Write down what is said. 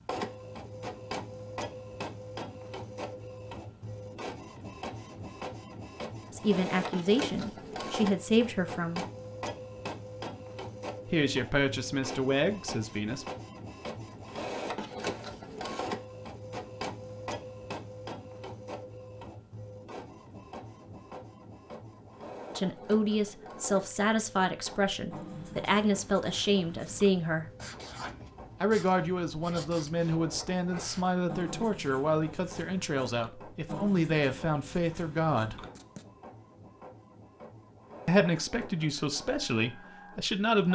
Even accusation she had saved her from. Here's your purchase, Mr. Wegg, says Venus. Such an odious, self-satisfied expression that Agnes felt ashamed of seeing her. I regard you as one of those men who would stand and smile at their torture while he cuts their entrails out, if only they have found faith or God. I hadn't expected you so specially. I should not have known